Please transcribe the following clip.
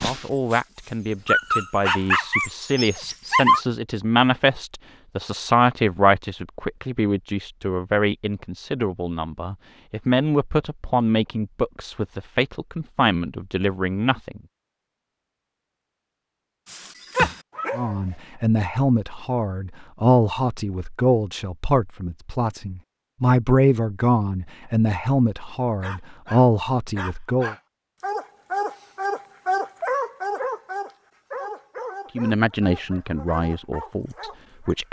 After all that can be objected by these supercilious censors, it is manifest the society of writers would quickly be reduced to a very inconsiderable number if men were put upon making books with the fatal confinement of delivering nothing. On, and the helmet hard, all haughty with gold, shall part from its plotting. My brave are gone, and the helmet hard, all haughty with gold. Human imagination can rise or fall, which